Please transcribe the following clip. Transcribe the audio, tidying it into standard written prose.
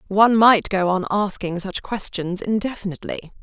One might go on asking such questions indefinitely.